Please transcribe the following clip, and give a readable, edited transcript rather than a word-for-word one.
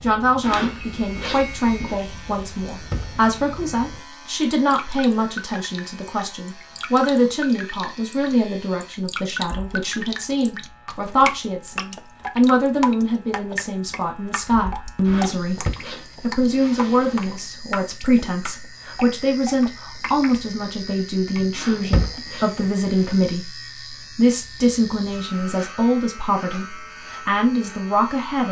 Jean Valjean became quite tranquil once more. As for Cosette, she did not pay much attention to the question whether the chimney pot was really in the direction of the shadow which she had seen, or thought she had seen, and whether the moon had been in the same spot in the sky. Misery. It presumes a worthiness, or its pretense, which they resent almost as much as they do the intrusion of the visiting committee. This disinclination is as old as poverty, and is the rock ahead